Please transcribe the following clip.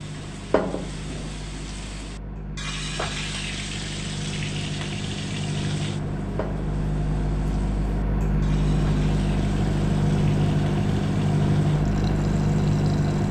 (no speech)